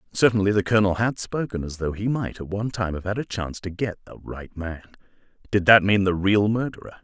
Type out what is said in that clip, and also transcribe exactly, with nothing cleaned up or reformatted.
Certainly the colonel had spoken as though he might at one time have had a chance to get the right man. Did that mean the real murderer?